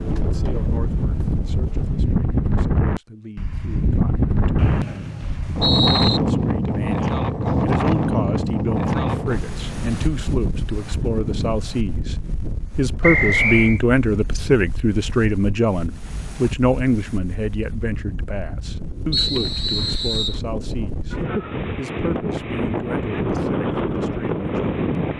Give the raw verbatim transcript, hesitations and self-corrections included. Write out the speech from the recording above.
and sail northward in search of the strait that was supposed to lead through the continent to Japan. The strait of Annie. At his own cost, he built three frigates and two sloops to explore the South Seas, his purpose being to enter the Pacific through the Strait of Magellan, which no Englishman had yet ventured to pass. Two sloops to explore the South Seas, his purpose being to enter the Pacific through the Strait of Magellan.